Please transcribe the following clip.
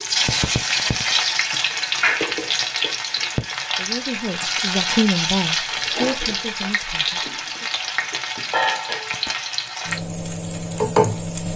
The worthy host is Zakina Abai, here to assist in this project.